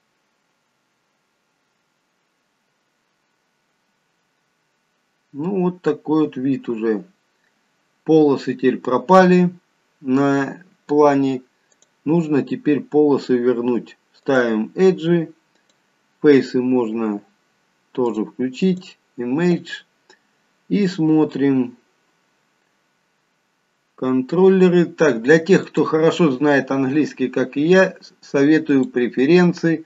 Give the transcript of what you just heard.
Ну вот такой вот вид уже. Полосы теперь пропали на плане. Нужно теперь полосы вернуть. Ставим эджи. Фейсы можно тоже включить. Image. И смотрим. Контроллеры. Так, для тех, кто хорошо знает английский, как и я, советую преференции.